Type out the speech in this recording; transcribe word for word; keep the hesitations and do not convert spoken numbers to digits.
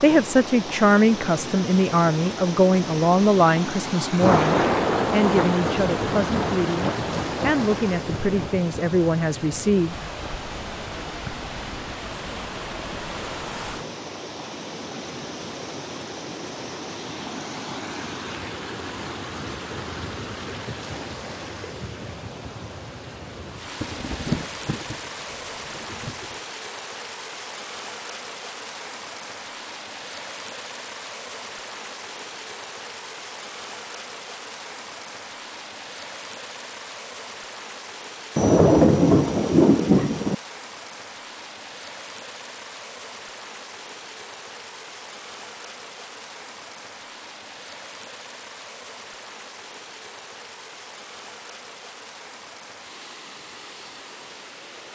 They have such a charming custom in the army of going along the line Christmas morning and giving each other pleasant greetings and looking at the pretty things everyone has received.